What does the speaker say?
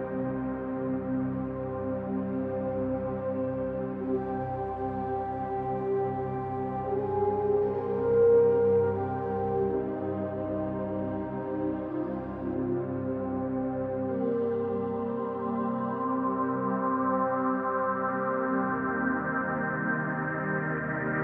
(no speech)